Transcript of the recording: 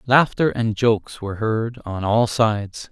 Laughter and jokes were heard on all sides.